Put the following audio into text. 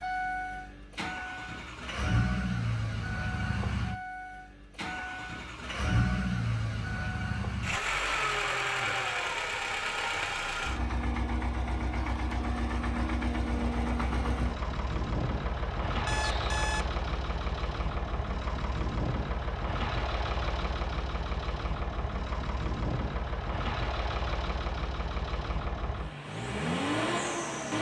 (no speech)